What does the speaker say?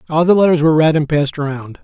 All the letters were read and passed around.